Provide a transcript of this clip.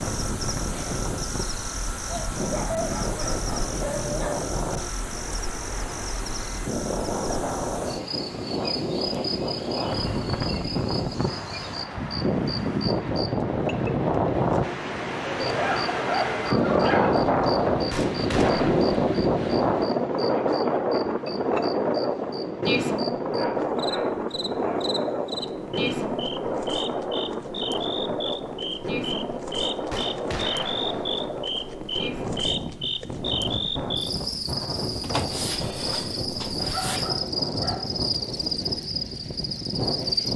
(no speech)